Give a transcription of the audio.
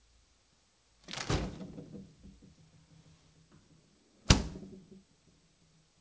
(no speech)